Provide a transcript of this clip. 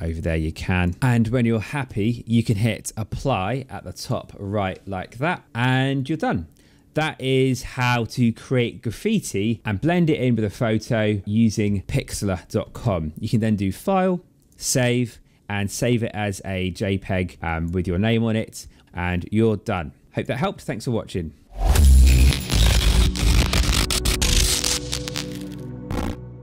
over there, you can. And when you're happy, you can hit apply at the top right like that, and you're done. That is how to create graffiti and blend it in with a photo using pixlr.com. You can then do file, save, and save it as a JPEG with your name on it, and you're done. Hope that helped. Thanks for watching.